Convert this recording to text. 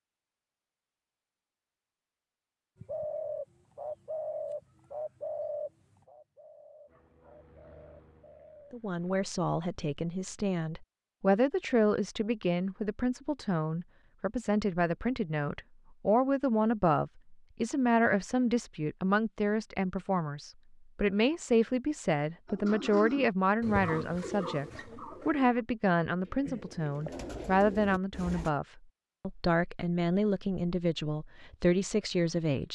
The one where Saul had taken his stand. Whether the trill is to begin with the principal tone, represented by the printed note, or with the one above, is a matter of some dispute among theorists and performers. But it may safely be said that the majority of modern writers on the subject would have it begun on the principal tone rather than on the tone above. Dark and manly-looking individual, 36 years of age.